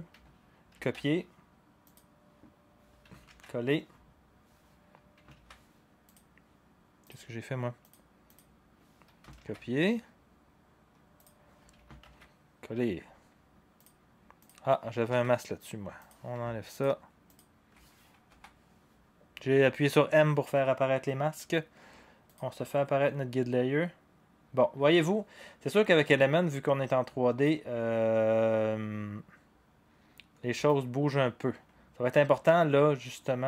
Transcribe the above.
Copier. Coller. Qu'est-ce que j'ai fait, moi? Copier. Coller. Ah, j'avais un masque là-dessus, moi. On enlève ça. J'ai appuyé sur M pour faire apparaître les masques. On se fait apparaître notre guide layer. Bon, voyez-vous, c'est sûr qu'avec Element, vu qu'on est en 3D, les choses bougent un peu. Ça va être important, là, justement.